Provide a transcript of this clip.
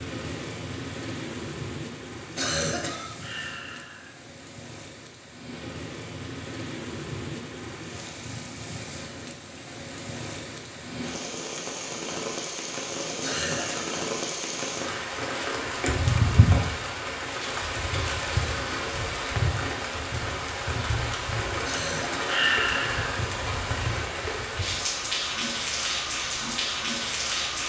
(no speech)